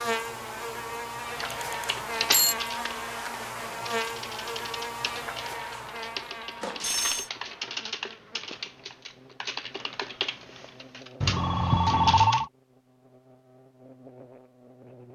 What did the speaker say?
(no speech)